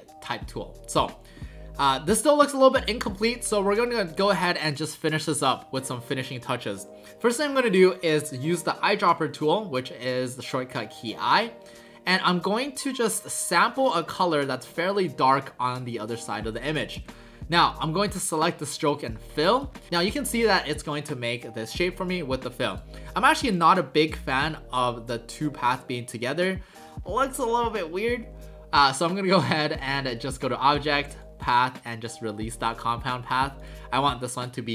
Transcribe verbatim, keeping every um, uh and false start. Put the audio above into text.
type tool. So uh, this still looks a little bit incomplete, so we're going to go ahead and just finish this up with some finishing touches. First thing I'm going to do is use the eyedropper tool, which is the shortcut key I, and I'm going to just sample a color that's fairly dark on the other side of the image. Now, I'm going to select the stroke and fill. Now you can see that it's going to make this shape for me with the fill. I'm actually not a big fan of the two paths being together. It looks a little bit weird. Uh, so I'm gonna go ahead and just go to Object, Path, and just release that compound path. I want this one to be